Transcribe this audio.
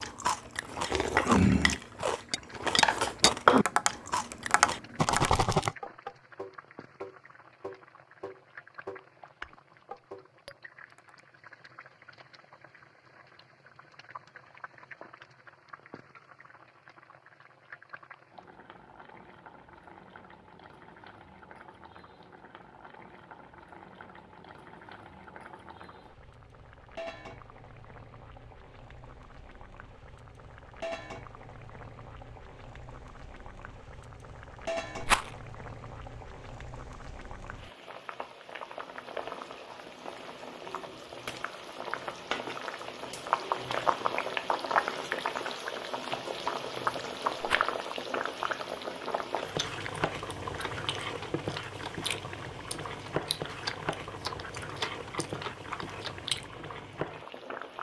(no speech)